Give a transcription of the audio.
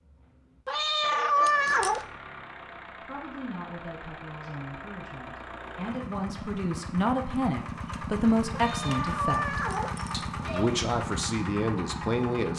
Probably not without Pepperell's own encouragement, and at once produced not a panic, but the most excellent effect. Which I foresee the end as plainly as